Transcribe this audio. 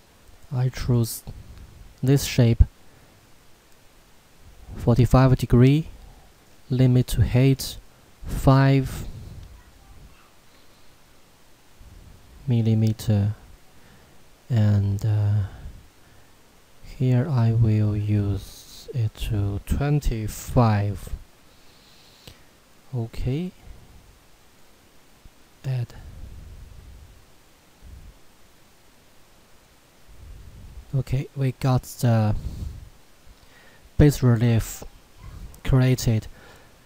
I choose this shape, 45 degree, limit to height 5 millimeter, and here I will use it to 25. Okay, add. Okay, we got the bas relief created.